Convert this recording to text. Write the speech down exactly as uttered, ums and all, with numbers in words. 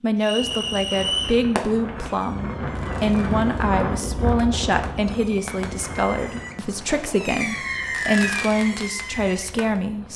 My nose looked like a big blue plum, and one eye was swollen shut and hideously discolored. His tricks again, and he's going to try to scare me.